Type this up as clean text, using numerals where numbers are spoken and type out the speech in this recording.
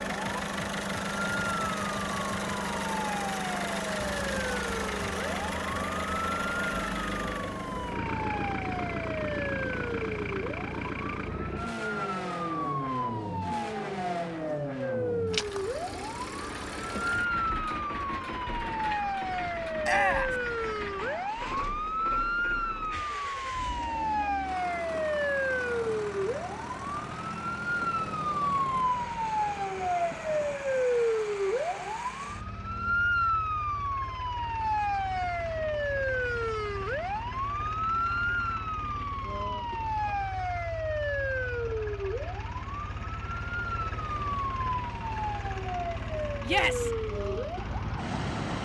Yes!